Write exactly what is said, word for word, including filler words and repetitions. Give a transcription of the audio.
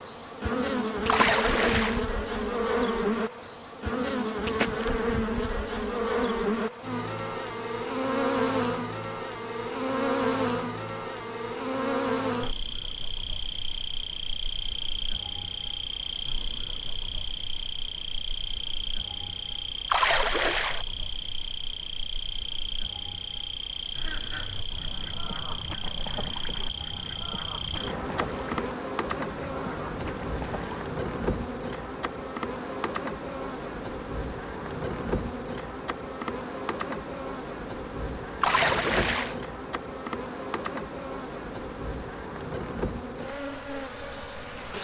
(no speech)